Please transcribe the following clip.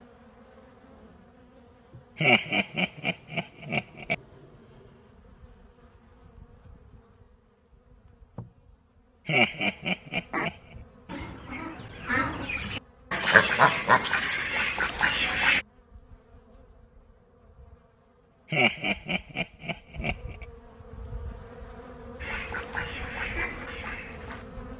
(no speech)